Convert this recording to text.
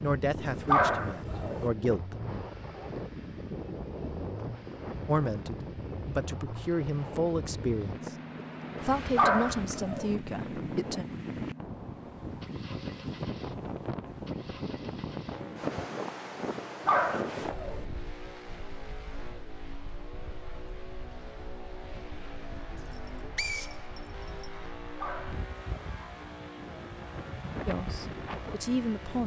nor death hath reached him yet, nor guilt. Tormented, but to procure him full experience. Varken did not understand Thiuka. It turned. But even the pond